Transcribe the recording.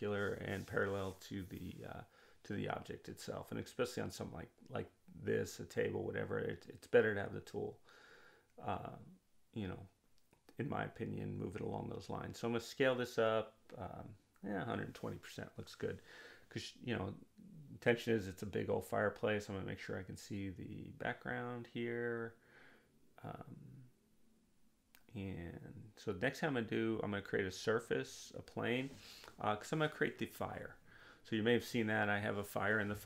and parallel to the object itself. And especially on something like this, a table, whatever, it's better to have the tool, you know, in my opinion, move it along those lines. So I'm going to scale this up. 120% looks good, because, you know, intention is it's a big old fireplace. I'm going to make sure I can see the background here. And so next thing I'm going to do, I'm going to create a surface, a plane, because I'm going to create the fire. So you may have seen that I have a fire in the